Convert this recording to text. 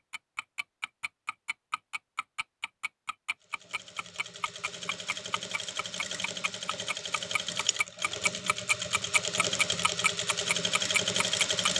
(no speech)